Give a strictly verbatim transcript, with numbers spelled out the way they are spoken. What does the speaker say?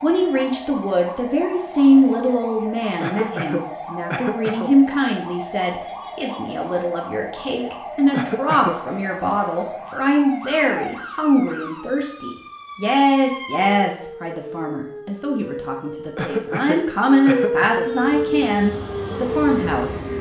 When he reached the wood, the very same little old man met him, and after greeting him kindly, said, "Give me a little of your cake, and a drop from your bottle, for I am very hungry and thirsty." "Yes, yes," cried the farmer, as though he were talking to the pigs, "I'm coming as fast as I can." The farmhouse,